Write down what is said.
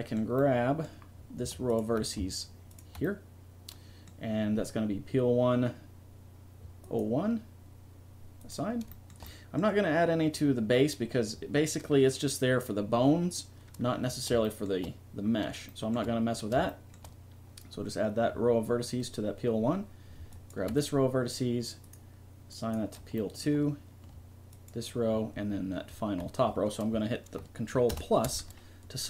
I can grab this row of vertices here, and that's going to be PL1, O1, assign. I'm not going to add any to the base because basically it's just there for the bones, not necessarily for the mesh. So I'm not going to mess with that. So just add that row of vertices to that PL1. Grab this row of vertices, assign that to PL2, this row, and then that final top row. So I'm going to hit the Control+ to